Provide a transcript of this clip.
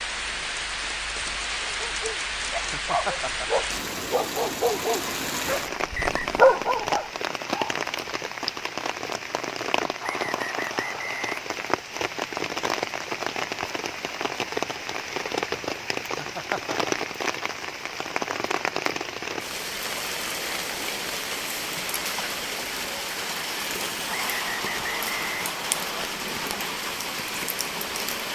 (no speech)